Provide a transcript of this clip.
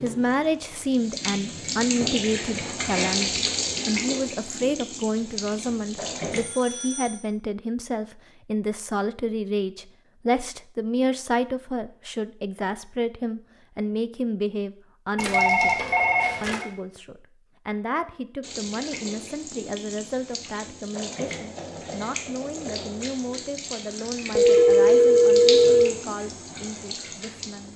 His marriage seemed an unmitigated calamity, and he was afraid of going to Rosamond before he had vented himself in this solitary rage, lest the mere sight of her should exasperate him and make him behave unwarranted. Bulstrode. And that he took the money innocently as a result of that communication, not knowing that a new motive for the loan might have arisen on his being called into this manner.